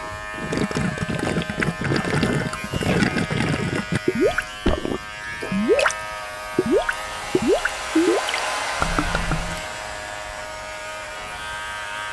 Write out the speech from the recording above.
(no speech)